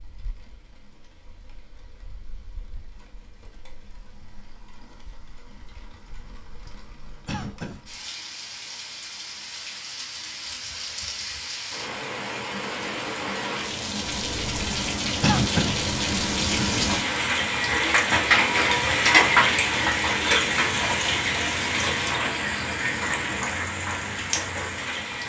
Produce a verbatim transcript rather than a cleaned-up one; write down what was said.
(no speech)